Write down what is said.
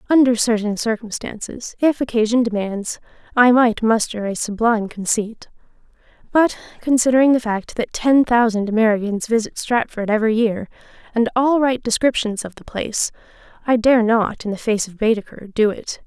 Under certain circumstances, if occasion demands, I might muster a sublime conceit. But, considering the fact that 10,000 Americans visit Stratford every year, and all write descriptions of the place, I dare not, in the face of Baedeker, do it.